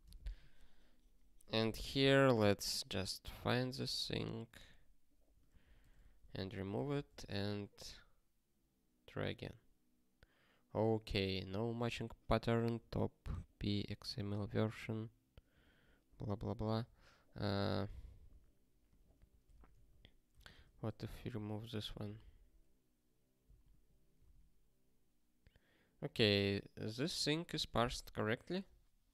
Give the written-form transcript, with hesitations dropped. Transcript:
And here let's just find this thing and remove it and try again. Okay, no matching pattern, top p XML version, blah blah blah. What if we remove this one? Okay, this thing is parsed correctly.